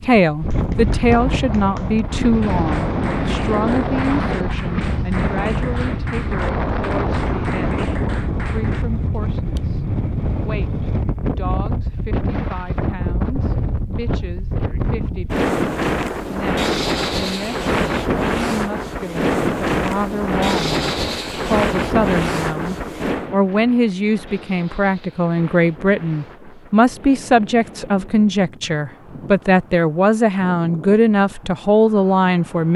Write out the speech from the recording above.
Tail. The tail should not be too long. Strong at the insertion and gradually tapering towards the end, free from coarseness. Weight. Dogs 55 pounds, bitches 50 pounds. Neck. The neck is strong and muscular but rather long, called the Southern Hound, or when his use became practical in Great Britain, must be subjects of conjecture, but that there was a hound good enough to hold the line for